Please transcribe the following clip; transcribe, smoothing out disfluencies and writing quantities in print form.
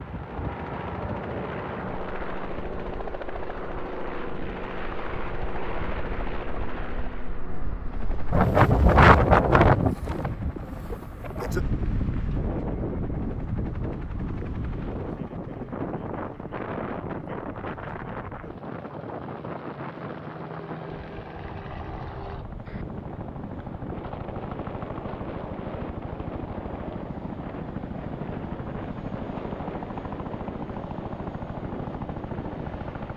(no speech)